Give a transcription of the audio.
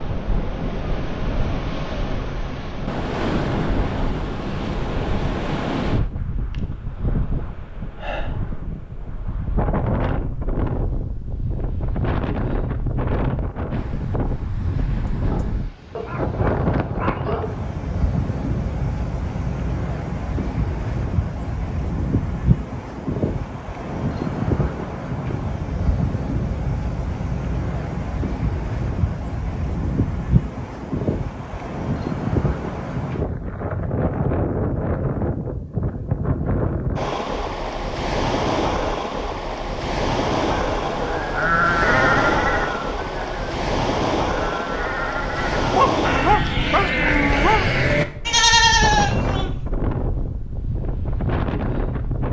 (no speech)